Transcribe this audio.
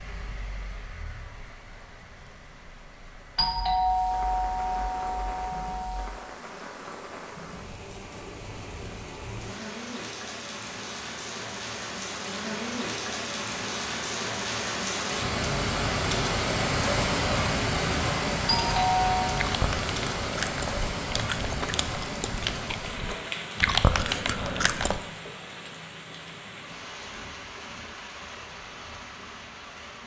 (no speech)